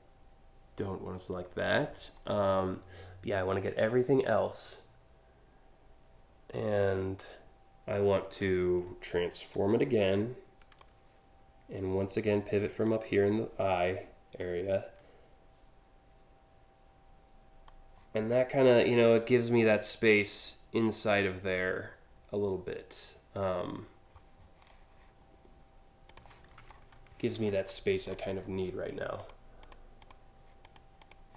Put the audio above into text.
Don't want to select that. Yeah, I want to get everything else. And I want to transform it again. And once again, pivot from up here in the eye area. And that kind of, you know, it gives me that space inside of there a little bit. Gives me that space I kind of need right now.